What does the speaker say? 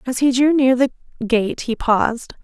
As he drew near the gate, he paused.